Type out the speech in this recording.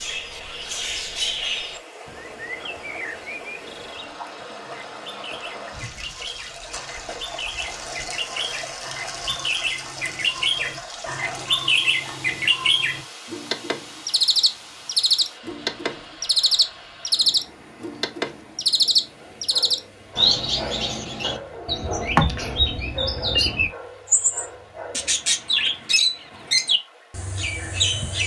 (no speech)